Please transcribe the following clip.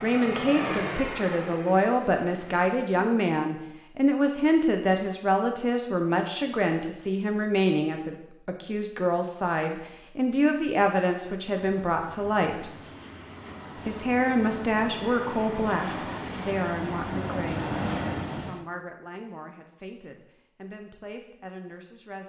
Raymond Case was pictured as a loyal but misguided young man, and it was hinted that his relatives were much chagrined to see him remaining at the accused girl's side in view of the evidence which had been brought to light. His hair and mustache were coal black. They are a motley gray. Margaret Langmore had fainted and been placed at a nurse's residence